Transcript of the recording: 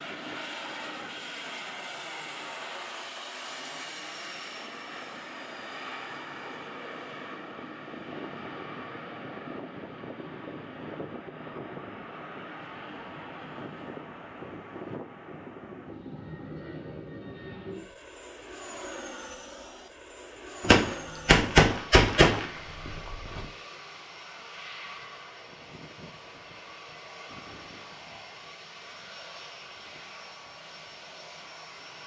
(no speech)